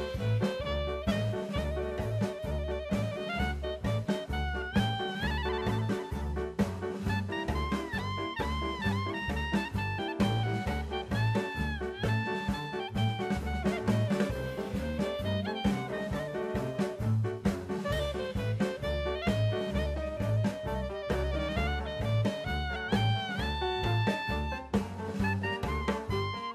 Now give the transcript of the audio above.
(no speech)